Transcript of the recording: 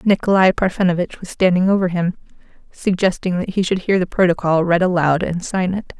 Nikolai Parfenovitch was standing over him, suggesting that he should hear the protocol read aloud and sign it.